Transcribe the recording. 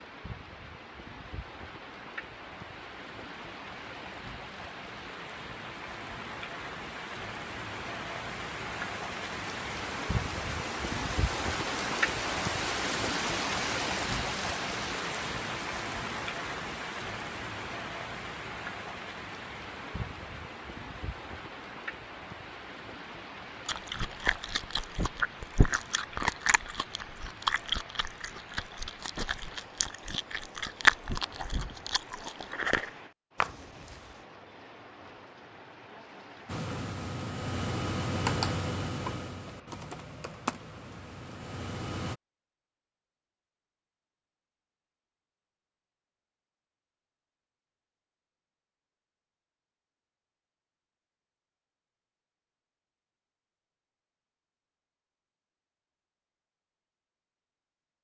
(no speech)